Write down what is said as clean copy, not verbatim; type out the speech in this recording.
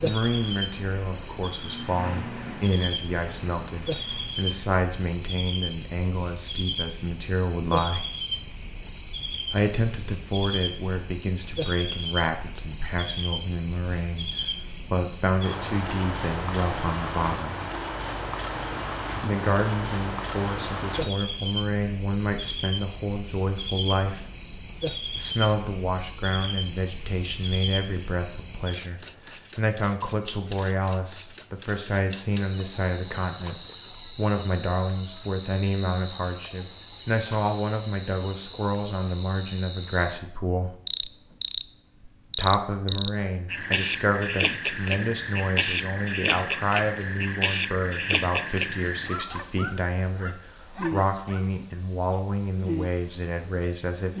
The marine material, of course, was falling in as the ice melted, and the sides maintained an angle as steep as the material would lie. I attempted to ford it where it begins to break and rapids in passing over the moraine, but found it too deep and rough on the bottom. In the gardens and forests of this wonderful moraine, one might spend a whole joyful life. The smell of the washed ground and vegetation made every breath a pleasure, and I found Calypso borealis, the first I had seen on this side of the continent, one of my darlings, worth any amount of hardship, and I saw one of my Douglas squirrels on the margin of a grassy pool. Top of the moraine, I discovered that the tremendous noise was only the outcry of a newborn bird about 50 or 60 feet in diameter, rocking and wallowing in the waves it had raised as if